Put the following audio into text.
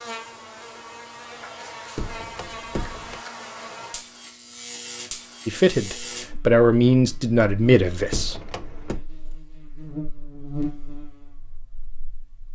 Fitted, but our means did not admit of this.